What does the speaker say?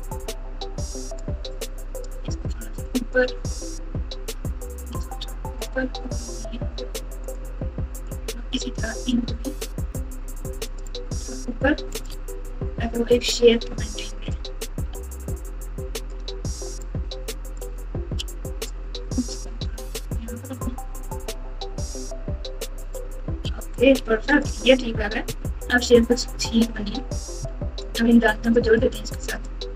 इसी तरह इन ऊपर एक शेप बनाएंगे। ओके परफेक्ट, ये ठीक आ रहा है। अब शेप कुछ ठीक बनी। अब इन दांतों को जोड़ देते हैं इसके साथ।